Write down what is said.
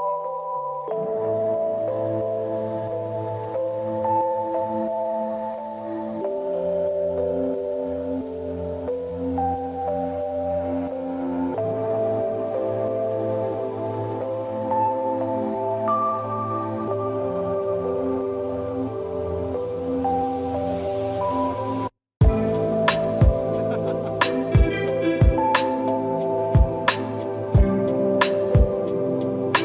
(no speech)